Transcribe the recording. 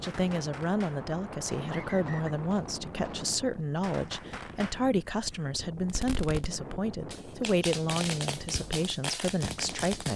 Such a thing as a run on the delicacy had occurred more than once to catch a certain knowledge, and tardy customers had been sent away disappointed, to wait in longing anticipations for the next trifling.